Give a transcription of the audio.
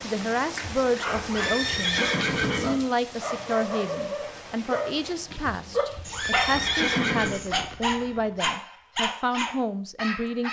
The harassed verge of mid-ocean seemed like a secure haven, and for ages past it has been inhabited only by them, have found homes and breeding